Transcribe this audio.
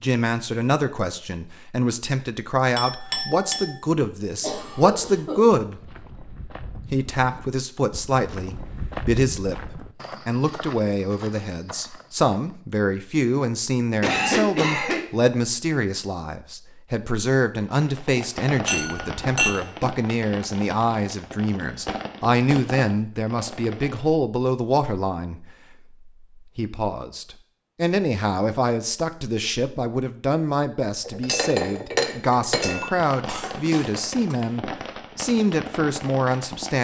Jim answered another question and was tempted to cry out, "What's the good of this? What's the good?" He tapped with his foot slightly, bit his lip, and looked away over the heads. Some, very few and seen there but seldom, led mysterious lives, had preserved an undefaced energy with the temper of buccaneers and the eyes of dreamers. I knew then there must be a big hole below the water-line. He paused. "And anyhow, if I had stuck to the ship I would have done my best to be saved." Gossiping crowd, viewed as seamen, seemed at first more unsubstantial